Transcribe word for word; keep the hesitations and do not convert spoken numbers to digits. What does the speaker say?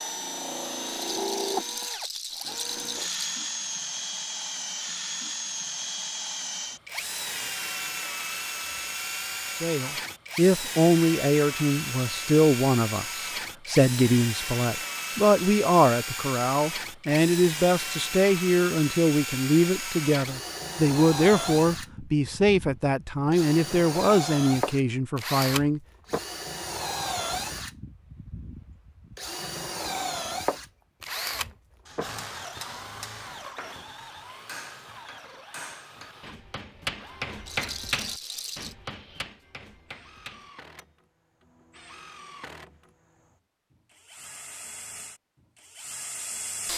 Dale, if only Ayrton was still one of us, said Gideon Spilett. But we are at the corral, and it is best to stay here until we can leave it together. They would therefore be safe at that time, and if there was any occasion for firing,